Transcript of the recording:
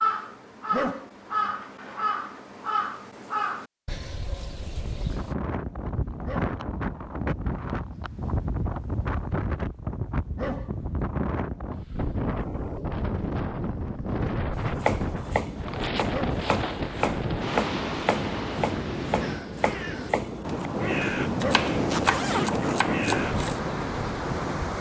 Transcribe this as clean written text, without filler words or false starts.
(no speech)